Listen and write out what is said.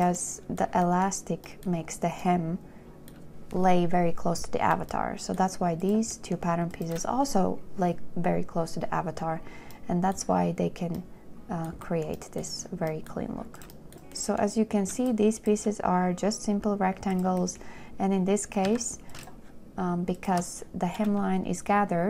as the elastic makes the hem lay very close to the avatar. So that's why these two pattern pieces also lay very close to the avatar, and that's why they can create this very clean look. So as you can see, these pieces are just simple rectangles, and in this case, because the hemline is gathered,